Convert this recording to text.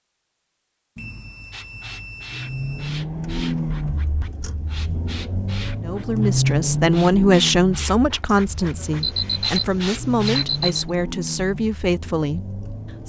Nobler mistress than one who has shown so much constancy, and from this moment I swear to serve you faithfully."